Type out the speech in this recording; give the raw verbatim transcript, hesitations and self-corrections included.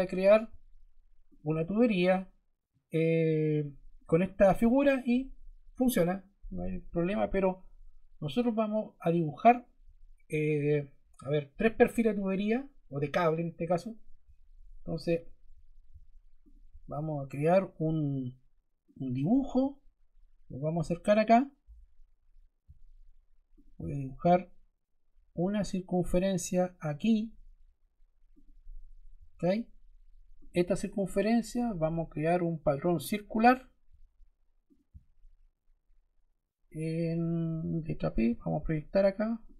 a crear una tubería eh, con esta figura y funciona, no hay problema, pero nosotros vamos a dibujar eh, a ver, tres perfiles de tubería o de cable en este caso. Entonces vamos a crear un, un dibujo, lo vamos a acercar acá, voy a dibujar una circunferencia aquí, ¿ok? Esta circunferencia vamos a crear un patrón circular en letra P, vamos a proyectar acá,